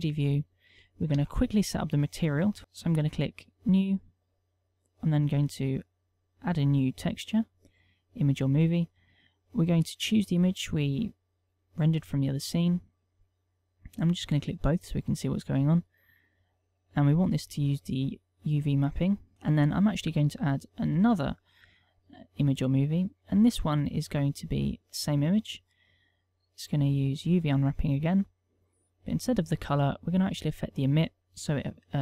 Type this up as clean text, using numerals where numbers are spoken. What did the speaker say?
view, we're going to quickly set up the material. So I'm going to click New. I'm then going to add a new texture, image or movie. We're going to choose the image we rendered from the other scene. I'm just going to click both so we can see what's going on. And we want this to use the UV mapping. And then I'm actually going to add another image or movie, and this one is going to be the same image. It's going to use UV unwrapping again, but instead of the colour we're going to actually affect the emit so it